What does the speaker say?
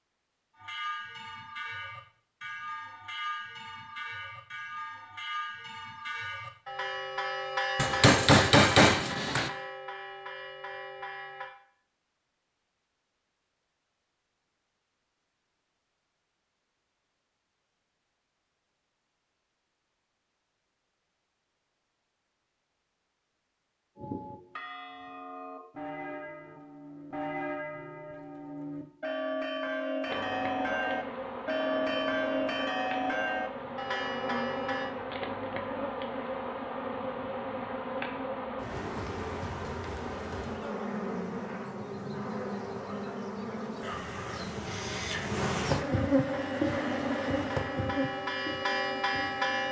(no speech)